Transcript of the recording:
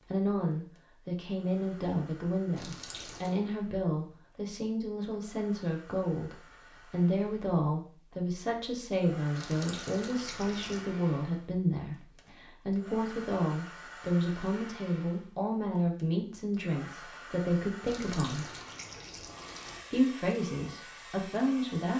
Anon there came in a dove at the window, and in her bill there seemed a little censer of gold, and therewithal there was such a savour as though all the spicery of the world had been there. And forthwithal there was upon the table all manner of meats and drinks that they could think upon, few phrases, of bones without